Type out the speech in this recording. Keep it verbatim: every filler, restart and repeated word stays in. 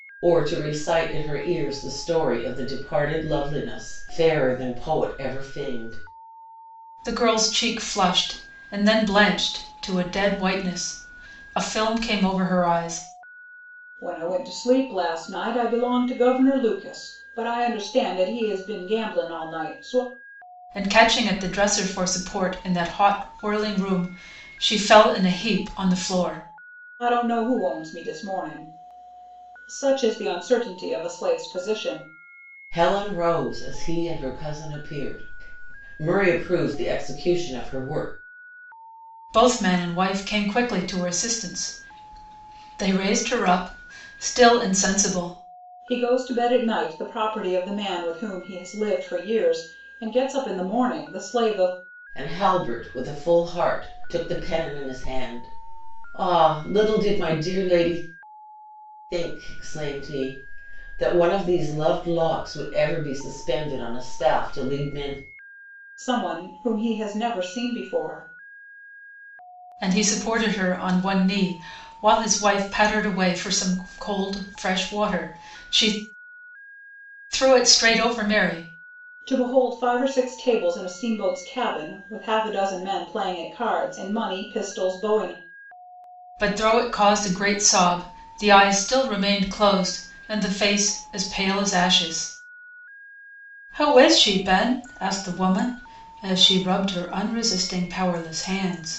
or to recite in her ears the story of the departed loveliness, fairer than poet ever feigned. The girl's cheek flushed, and then blanched to a dead whiteness. A film came over her eyes. When I went to sleep last night, I belonged to Governor Lucas, but I understand that he has been gambling all night, so... And catching at the dresser for support in that hot, whirling room, she fell in a heap on the floor. I don't know who owns me this morning. Such is the uncertainty of a slave's position. Helen rose as he and her cousin appeared. Murray approved the execution of her work. Both man and wife came quickly to her assistance. They raised her up, still insensible. He goes to bed at night, the property of the man with whom he has lived for years, and gets up in the morning, the slave of... And Halbert, with a full heart, took the pennon in his hand. Ah, little did my dear lady think, exclaimed he, that one of these loved locks would ever be suspended on a staff to lead men. Someone whom he has never seen before. And he supported her on one knee, while his wife pattered away for some cold, fresh water. She threw it straight over Mary. To behold five or six tables in a steamboat's cabin, with half a dozen men playing at cards, and money, pistols, bowing. But though it caused a great sob, the eyes still remained closed, and the face as pale as ashes. "Who is she, Ben?" asked the woman, as she rubbed her unresisting, powerless hands.